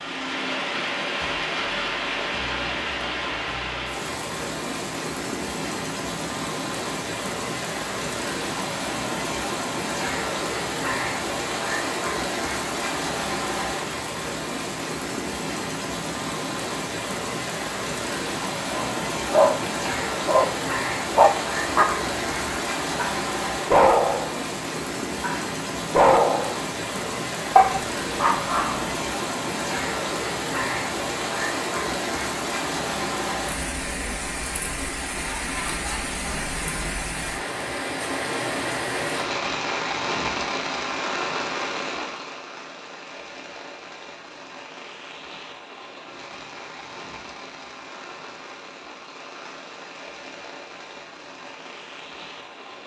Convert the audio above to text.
(no speech)